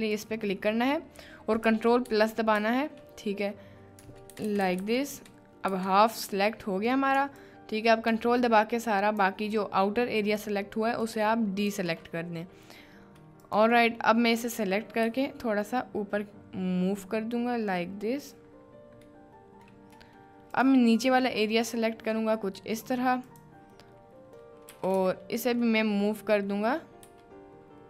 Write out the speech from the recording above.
इस पर क्लिक करना है और Ctrl+ दबाना है, ठीक है, लाइक दिस। अब हाफ सेलेक्ट हो गया हमारा, ठीक है। अब कंट्रोल दबा के सारा बाकी जो आउटर एरिया सेलेक्ट हुआ है उसे आप डीसेलेक्ट कर दें। ऑलराइट, अब मैं इसे सेलेक्ट करके थोड़ा सा ऊपर मूव कर दूंगा लाइक दिस। अब मैं नीचे वाला एरिया सेलेक्ट करूंगा कुछ इस तरह और इसे भी मैं मूव कर दूंगा